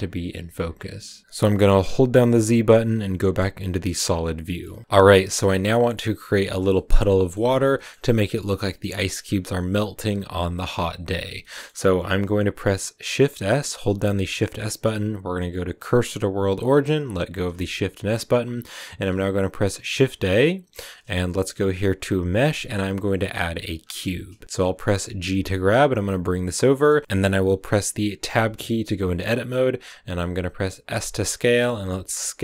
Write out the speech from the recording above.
to be in focus. So I'm going to hold down the Z button and go back into the solid view. Alright, so I now want to create a little puddle of water to make it look like the ice cubes are melting on the hot day. So I'm going to press Shift S, hold down the Shift S button. We're going to go to Cursor to World Origin, let go of the Shift and S button, and I'm now going to press Shift A, and let's go here to Mesh, and I'm going to add a cube. So I'll press G to grab, and I'm going to bring this over, and then I will press the Tab key to go into edit mode, and I'm going to press S to scale, and let's scale